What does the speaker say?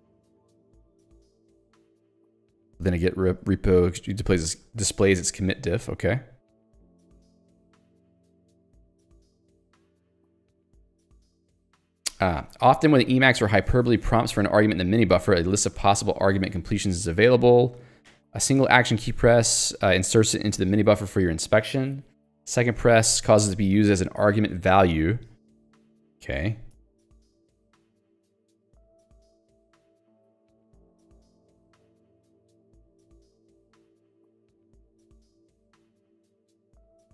Then a get repo displays its commit diff. Okay. Often when the Emacs or hyperbole prompts for an argument in the mini buffer, a list of possible argument completions is available. A single action key press inserts it into the mini buffer for your inspection. Second press causes it to be used as an argument value. Okay.